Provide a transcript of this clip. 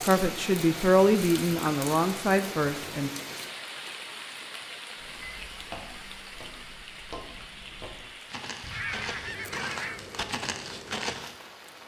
Carpet should be thoroughly beaten on the wrong side first and